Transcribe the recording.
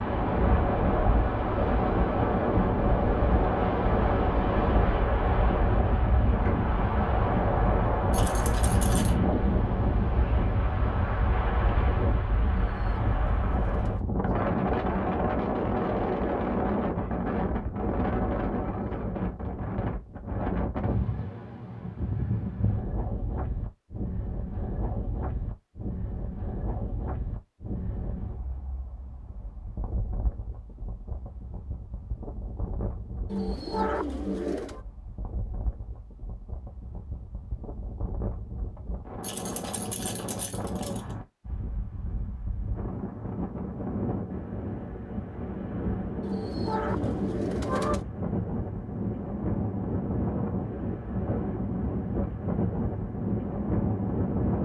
(no speech)